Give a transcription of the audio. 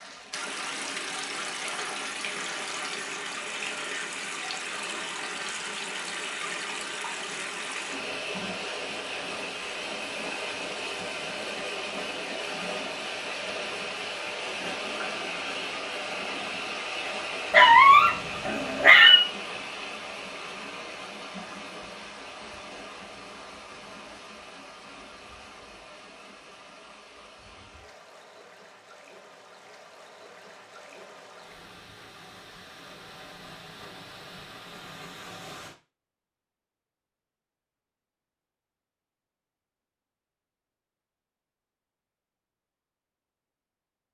(no speech)